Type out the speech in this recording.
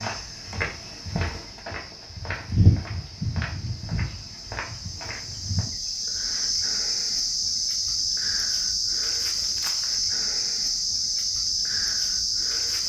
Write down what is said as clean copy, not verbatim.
(no speech)